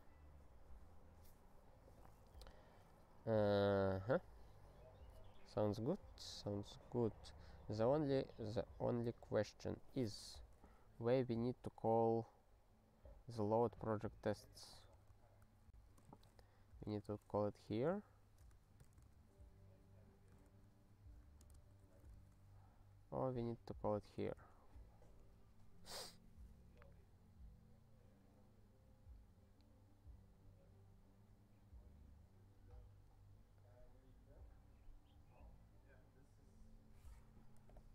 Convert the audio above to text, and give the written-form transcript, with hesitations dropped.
Sounds good. The only question is where we need to call the load project tests. We need to call it here. Or we need to call it here.